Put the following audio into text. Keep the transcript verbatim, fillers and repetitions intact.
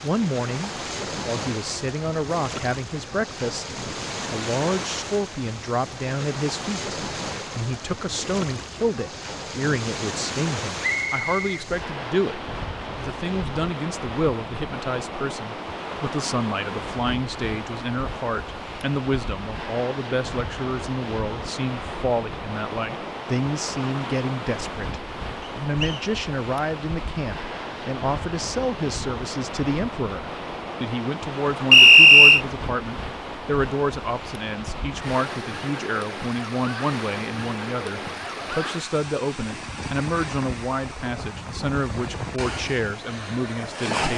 One morning, while he was sitting on a rock having his breakfast, a large scorpion dropped down at his feet, and he took a stone and killed it, fearing it would sting him. I hardly expected to do it. The thing was done against the will of the hypnotized person. But the sunlight of the flying stage was in her heart, and the wisdom of all the best lecturers in the world seemed folly in that light. Things seemed getting desperate, and a magician arrived in the camp and offered to sell his services to the emperor. Then he went towards one of the two doors of his apartment. There were doors at opposite ends, each marked with a huge arrow pointing one one way and one the other. Touched the stud to open it, and emerged on a wide passage, the center of which bore chairs and was moving at a steady pace.